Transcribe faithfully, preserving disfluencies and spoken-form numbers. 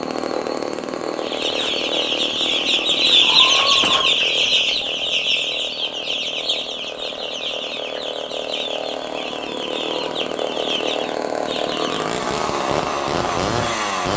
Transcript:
(no speech)